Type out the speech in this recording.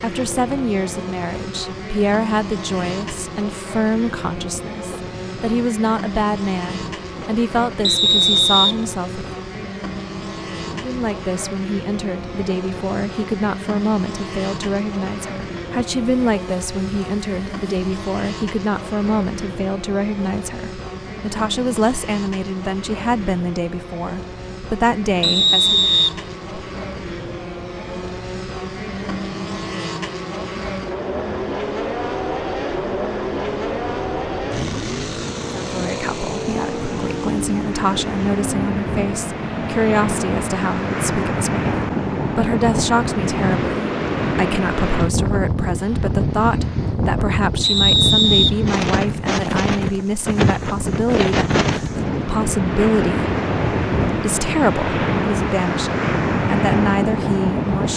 After 7 years of marriage, Pierre had the joyous and firm consciousness that he was not a bad man, and he felt this because he saw himself like this when he entered the day before. He could not for a moment have failed to recognize her. Had she been like this when he entered the day before, he could not for a moment have failed to recognize her. Natasha was less animated than she had been the day before, but that day, as he glancing at Natasha and noticing on her face curiosity as to how he would speak of his wife. But her death shocked me terribly. I cannot propose to her at present, but the thought that perhaps she might someday be my wife and that I may be missing that possibility is terrible. It is banishing, and that neither he nor